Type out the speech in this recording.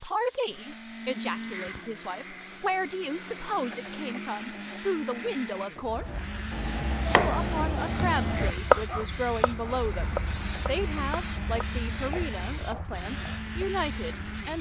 Harvey, ejaculated his wife. Where do you suppose it came from? Through the window, of course. Up on a crab tree which was growing below them. They'd have, like the farina of plants, united and